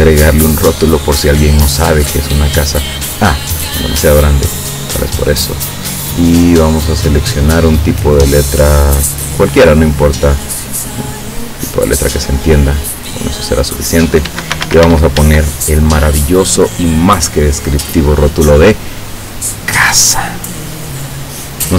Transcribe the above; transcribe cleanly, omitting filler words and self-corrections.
agregarle un rótulo por si alguien no sabe que es una casa demasiado grande, tal vez por eso. Y vamos a seleccionar un tipo de letra cualquiera, no importa, tipo de letra que se entienda, con eso será suficiente. Y vamos a poner el maravilloso y más que descriptivo rótulo de casa.